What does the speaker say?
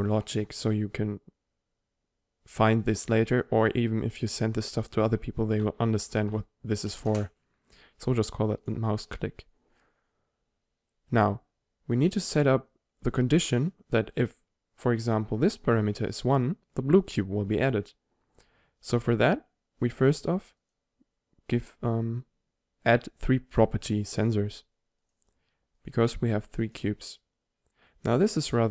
logic so you can find this later, or even if you send this stuff to other people, they will understand what this is for. So we'll just call it a mouse click. Now, we need to set up the condition that if, for example, this parameter is 1, the blue cube will be added. So for that, we first off give add 3 property sensors, because we have 3 cubes. Now this is rather